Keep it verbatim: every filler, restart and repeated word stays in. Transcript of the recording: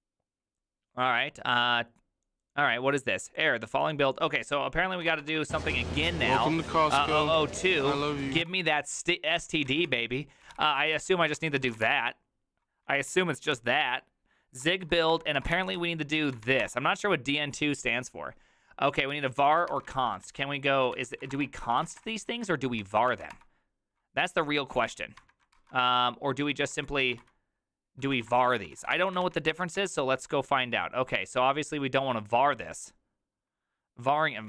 All right. Uh, all right. What is this? Error. The following build. Okay, so apparently we got to do something again now. Welcome to Costco. Uh, oh oh two. I love you. Give me that st S T D, baby. Uh, I assume I just need to do that. I assume it's just that. Zig build, and apparently we need to do this. I'm not sure what D N two stands for. Okay, we need a var or const. Can we go, is do we const these things or do we var them? That's the real question. Um, or do we just simply, do we var these? I don't know what the difference is, so let's go find out. Okay, so obviously we don't want to var this. Varring,